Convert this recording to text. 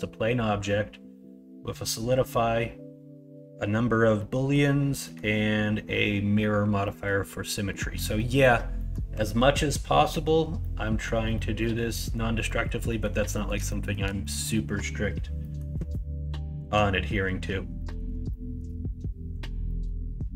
a plain object with a solidify, a number of booleans, and a mirror modifier for symmetry. So yeah, as much as possible, I'm trying to do this non-destructively, but that's not like something I'm super strict on adhering to.